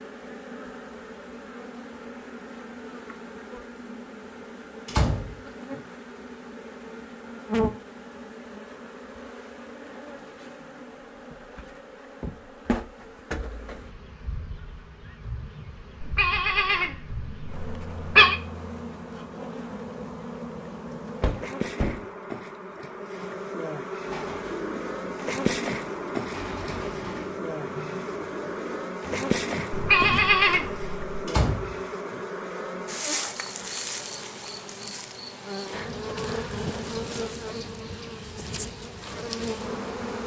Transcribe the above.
(no speech)